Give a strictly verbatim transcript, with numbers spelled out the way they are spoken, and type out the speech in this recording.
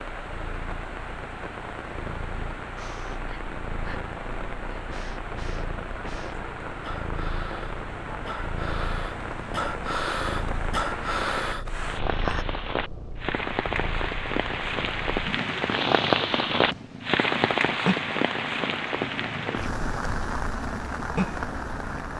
(no speech)